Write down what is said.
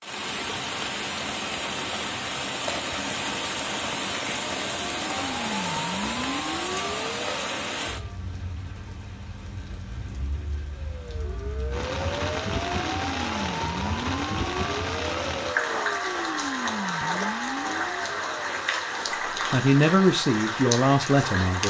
That he never received your last letter, Margaret.